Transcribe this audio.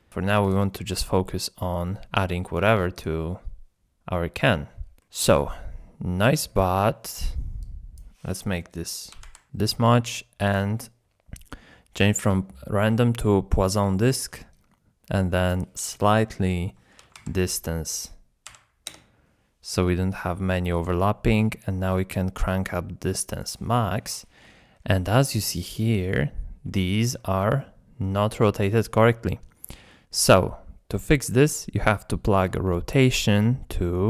For now, we want to just focus on adding whatever to our can. So nice, but let's make this much and change from random to Poisson disk, and then slightly distance so we don't have many overlapping. And now we can crank up distance max. And as you see here, these are not rotated correctly. So to fix this, you have to plug rotation to